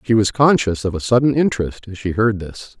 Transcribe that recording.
He was conscious of a sudden interest as she heard this.